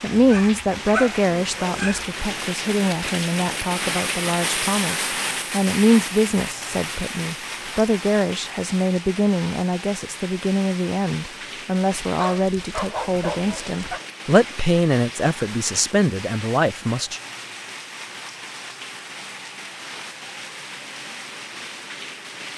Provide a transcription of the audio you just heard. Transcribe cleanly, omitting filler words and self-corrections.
It means that Brother Garish thought Mr. Peck was hitting at him in that talk about the large commerce. And it means business, said Pitney. Brother Garish has made a beginning, and I guess it's the beginning of the end, unless we're all ready to take hold against him. Let pain and its effort be suspended, and life must...